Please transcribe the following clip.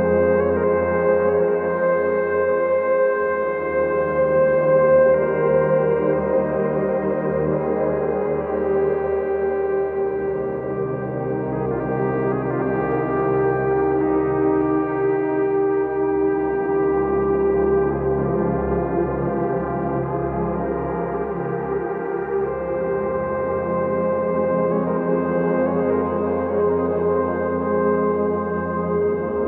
(no speech)